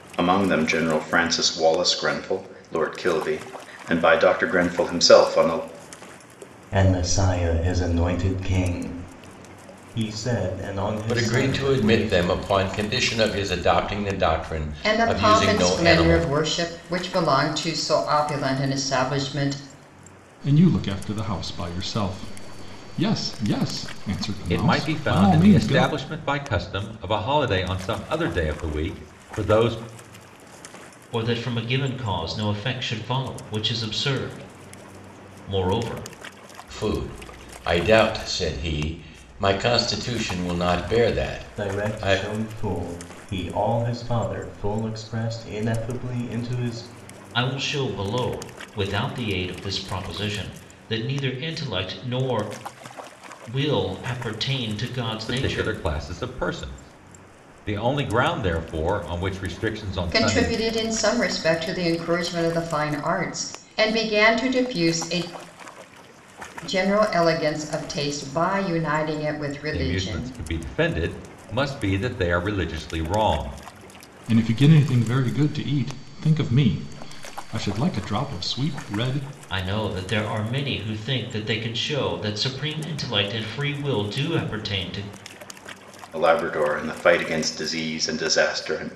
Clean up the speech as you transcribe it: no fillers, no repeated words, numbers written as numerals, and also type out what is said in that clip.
among them General Francis Wallace Grenfell, Lord Kilby, and by Dr. Grenfell himself on the... And Messiah is anointed king, he said, and on his... But agreed to admit them upon condition of his adopting the doctrine and the pomp and splendor of worship which belonged to so opulent an establishment. And you look after the house by yourself. Yes, yes, answered the mouse. It might be found in the establishment by custom of a holiday on some other day of the week for those... Or that from a given cause no effect should follow, which is absurd. Moreover... Food. I doubt, said he, my constitution will not bear that. Direct showed full, he all his father full expressed ineffably into his... I will show below, without the aid of this proposition, that neither intellect nor will appertain to God's nature. Particular classes of persons. The only ground, therefore, on which restrictions on contributed in some respect to the encouragement of the fine arts, and began to diffuse a general elegance of taste by uniting it with religion. The amusements to be defended must be that they are religiously wrong. And if you get anything very good to eat, think of me. I should like a drop of sweet red. I know that there are many who think that they can show that supreme intellect and free will do appertain to a Labrador in the fight against disease and disaster and